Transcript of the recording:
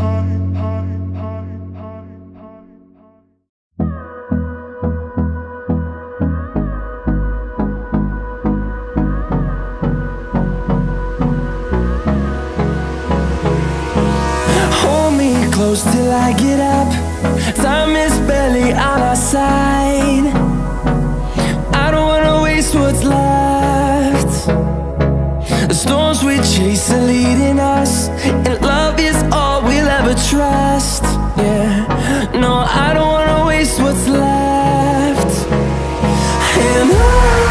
Close till I get up, time is barely on our side. I don't wanna waste what's left. The storms we chase are leading us, and love is all we'll ever trust. Yeah, no, I don't wanna waste what's left. And